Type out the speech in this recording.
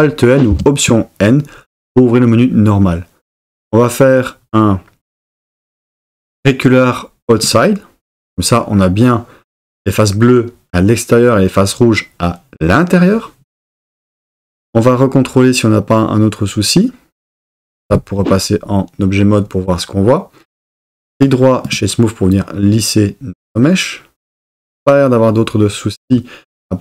Alt N ou Option N pour ouvrir le menu normal. On va faire un Regular Outside. Comme ça, on a bien les faces bleues à l'extérieur et les faces rouges à l'intérieur. On va recontrôler si on n'a pas un autre souci. Ça pour repasser en objet mode pour voir ce qu'on voit. Clic droit chez Smooth pour venir lisser notre mèche. Pas l'air d'avoir d'autres soucis